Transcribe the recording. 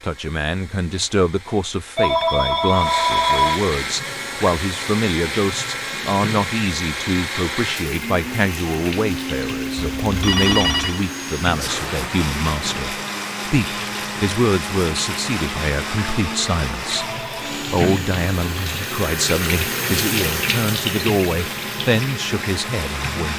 Such a man can disturb the course of fate by glances or words, while his familiar ghosts are not easy to propitiate by casual wayfarers upon whom they long to wreak the malice of their human master. Speak! His words were succeeded by a complete silence. Old Diamond cried suddenly, his ear turned to the doorway, then shook his head and winked.